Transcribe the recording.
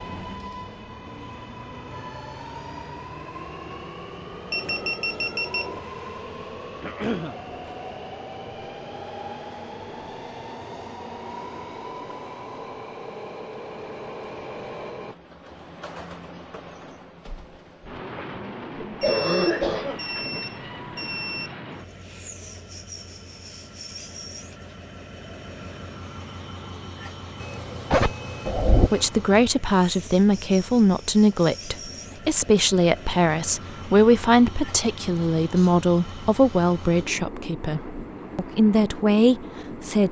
which the greater part of them are careful not to neglect, especially at Paris, where we find particularly the model of a well-bred shopkeeper. "In that way," said